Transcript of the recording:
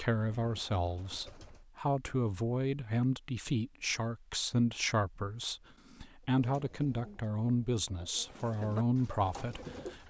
care of ourselves, how to avoid and defeat sharks and sharpers, and how to conduct our own business for our own profit